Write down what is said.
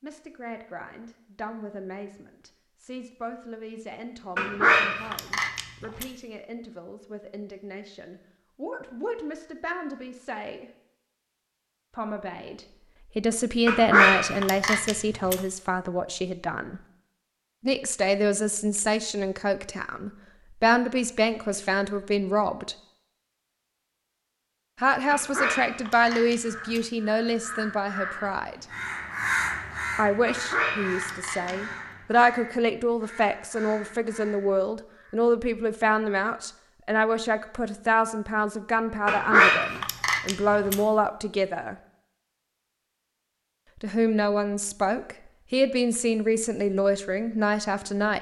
Mr. Gradgrind, dumb with amazement, seized both Louisa and Tom and led them home, repeating at intervals with indignation, "What would Mr. Bounderby say?" Tom obeyed. He disappeared that night, and later Sissy told his father what she had done. Next day there was a sensation in Coketown. Bounderby's bank was found to have been robbed. Harthouse was attracted by Louisa's beauty no less than by her pride. "I wish," he used to say, "that I could collect all the facts and all the figures in the world, and all the people who found them out, and I wish I could put 1,000 pounds of gunpowder under them, and blow them all up together." To whom no one spoke, he had been seen recently loitering, night after night,